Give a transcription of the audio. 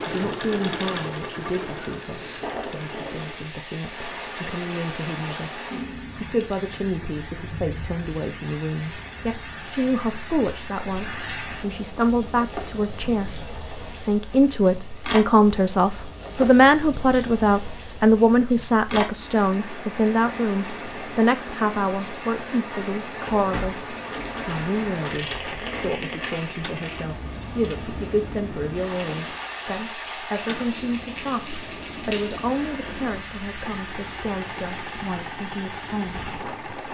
You're not feeling harm, which you did that either, said Mr. Thornton, getting up and coming near to his mother. He stood by the chimney-piece with his face turned away from the wind. Yet she knew how foolish that was, and she stumbled back to her chair, sank into it, and calmed herself. For the man who plotted without, and the woman who sat like a stone within that room, the next half-hour were equally horrible. "You lady," thought Mrs. Thornton to herself, "you've a pretty good temper of your own." Then everything seemed to stop, but it was only the carriage that had come to a standstill right at its end.